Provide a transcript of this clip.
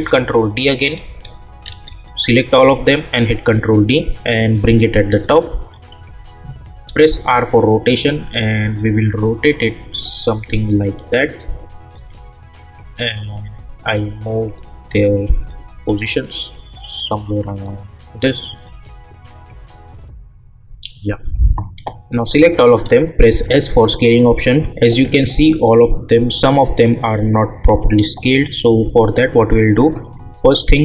Ctrl D again, select all of them and hit Ctrl D and bring it at the top. Press R for rotation and we will rotate it something like that, and I move their positions somewhere around this. Yeah, now select all of them, press S for scaling option. As you can see, all of them, some of them are not properly scaled, so for that what we will do, first thing